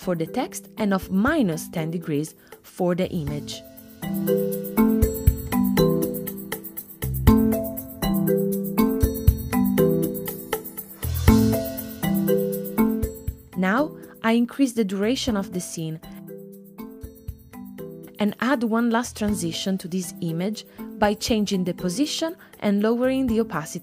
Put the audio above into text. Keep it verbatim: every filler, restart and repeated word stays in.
for the text and of minus ten degrees for the image. Now I increase the duration of the scene and add one last transition to this image by changing the position and lowering the opacity